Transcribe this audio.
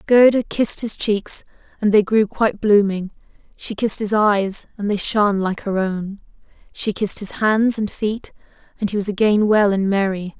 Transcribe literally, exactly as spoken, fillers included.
Gerda kissed his cheeks, and they grew quite blooming. She kissed his eyes, and they shone like her own. She kissed his hands and feet, and he was again well and merry,